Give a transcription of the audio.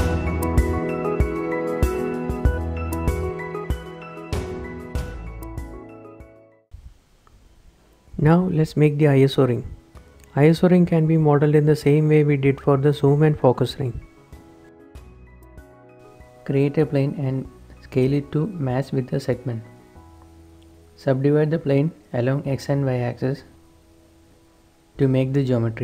Now let's make the ISO ring. ISO ring can be modeled in the same way we did for the zoom and focus ring. Create a plane and scale it to match with the segment. Subdivide the plane along X and Y axis to make the geometry.